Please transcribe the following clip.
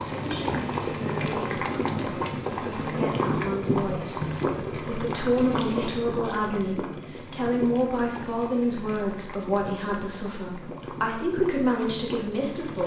Man's voice, with the tone of unutterable agony, telling more by far than his words of what he had to suffer. I think we could manage to give Mr. Thorpe